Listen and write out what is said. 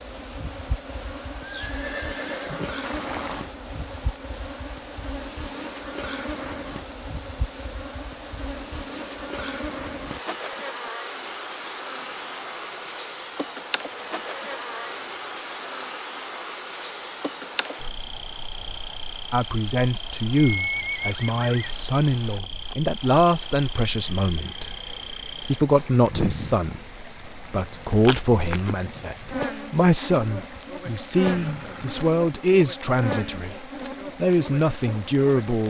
I present to you as my son-in-law. In that last and precious moment, he forgot not his son, but called for him and said, "My son, you see, this world is transitory. There is nothing durable